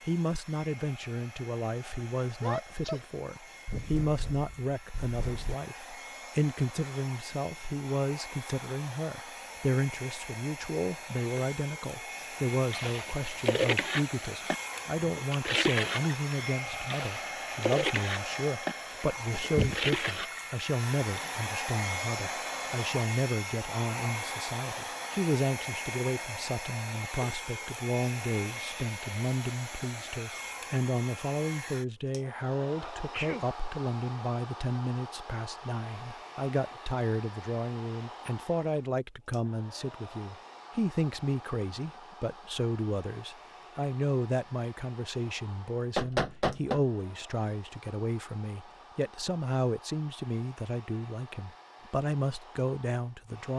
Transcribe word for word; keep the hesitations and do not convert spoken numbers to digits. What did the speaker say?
He must not adventure into a life he was not fitted for. He must not wreck another's life. In considering himself, he was considering her. Their interests were mutual, they were identical. There was no question of egotism. I don't want to say anything against Mother. She loves me, I'm sure, but we're so different. I shall never understand Mother. I shall never get on in society. She was anxious to get away from Sutton, and the prospect of long days spent in London pleased her, and on the following Thursday Harold took her up to London by the ten minutes past nine. I got tired of the drawing room, and thought I'd like to come and sit with you. He thinks me crazy, but so do others. I know that my conversation bores him. He always tries to get away from me, yet somehow it seems to me that I do like him. But I must go down to the drawing